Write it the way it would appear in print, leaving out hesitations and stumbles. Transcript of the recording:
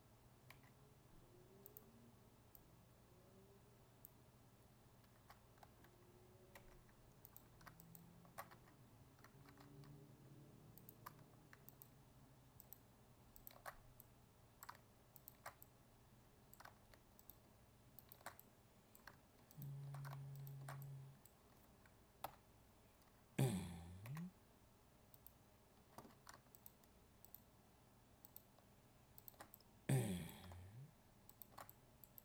(no speech)